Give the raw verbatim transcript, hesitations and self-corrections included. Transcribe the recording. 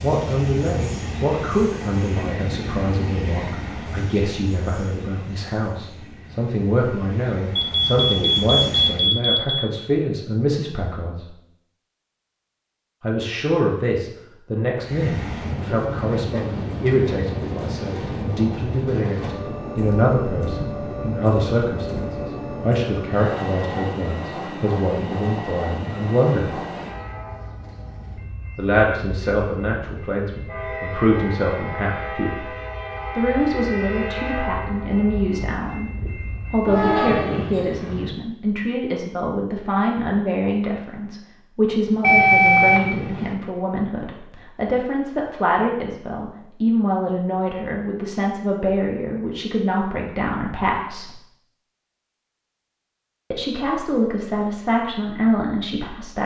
What underlay? What could underlie her surprising remark? I guess you never heard about this house. Something worth my knowing, something which might explain Mayor Packard's fears and Missus Packard's. I was sure of this the next minute, and felt correspondingly irritated with myself and deeply humiliated in another person, in other circumstances. I should have characterized her glance as one of inquiry and wonder. The lad was himself a natural plainsman, and proved himself an apt dupe. The ruse was a little too patent and amused Alan, although he carefully hid his amusement and treated Isabel with the fine, unvarying deference which his mother had ingrained in him for womanhood, a deference that flattered Isabel, even while it annoyed her with the sense of a barrier which she could not break down or pass. Yet she cast a look of satisfaction on Alan as she passed out.